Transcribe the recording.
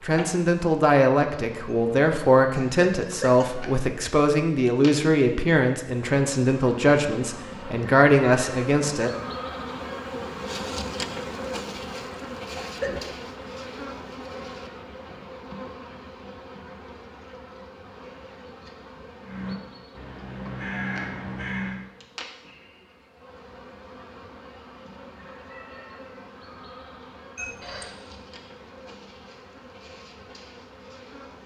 Transcendental dialectic will therefore content itself with exposing the illusory appearance in transcendental judgments and guarding us against it.